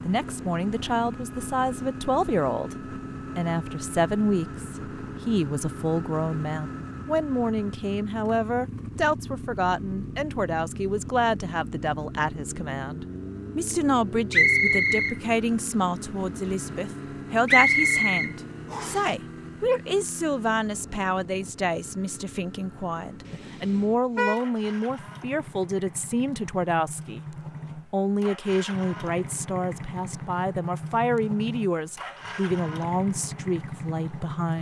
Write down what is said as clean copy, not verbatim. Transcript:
The next morning, the child was the size of a 12-year-old, and after 7 weeks, he was a full-grown man. When morning came, however, doubts were forgotten, and Twardowski was glad to have the devil at his command. Mr. Noel Bridges, with a deprecating smile towards Elizabeth, held out his hand. "Say, where is Sylvanus Power these days?" Mr. Fink inquired. And more lonely and more fearful did it seem to Twardowski. Only occasionally bright stars passed by them, or fiery meteors, leaving a long streak of light behind.